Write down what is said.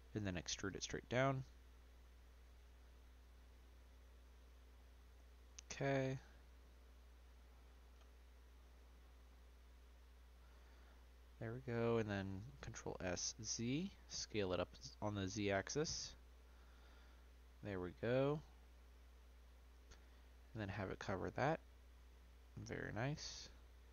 and then extrude it straight down. Okay. There we go, and then Control S, Z, scale it up on the Z axis. There we go. And then have it cover that. Very nice.